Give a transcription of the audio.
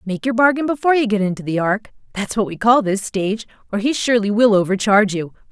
Make your bargain before you get into the Ark. That's what we call this stage, or he surely will overcharge you.